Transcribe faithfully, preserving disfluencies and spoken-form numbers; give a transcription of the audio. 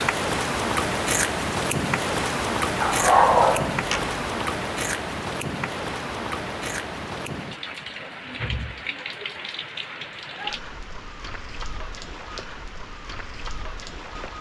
(no speech)